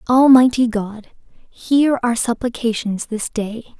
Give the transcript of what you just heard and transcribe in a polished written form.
Almighty God, hear our supplications this day.